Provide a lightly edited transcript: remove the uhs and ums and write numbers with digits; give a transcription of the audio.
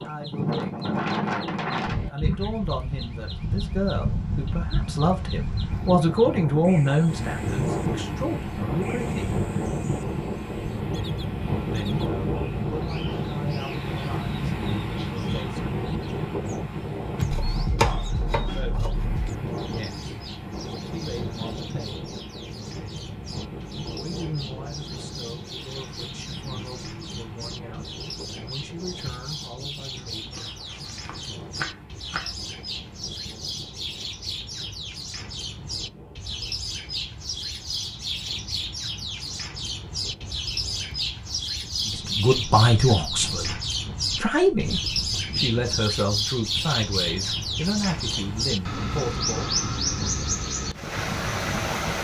And it dawned on him that this girl, who perhaps loved him, was, according to all known standards, extraordinarily pretty. Goodbye to Oxford. Try me. She let herself droop sideways in an attitude limp and portable.